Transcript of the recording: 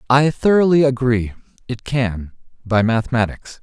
I thoroughly agree. It can, by mathematics.